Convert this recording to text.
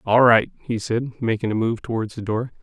"All right," he said, making a move towards the door.